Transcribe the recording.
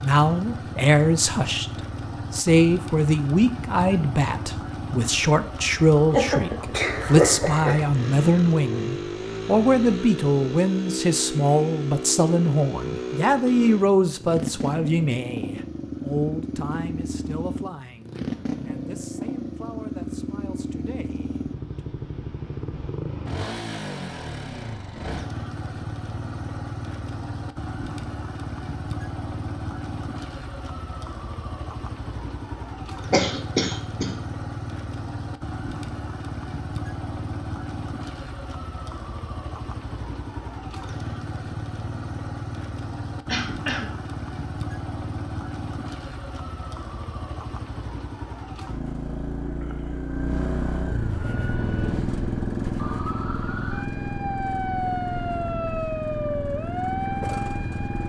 Now air is hushed, save for the weak-eyed bat with short, shrill shriek flits by on leathern wing, or where the beetle winds his small but sullen horn. Gather ye rosebuds while ye may, old time is still a-flying, and this same flower that smiles today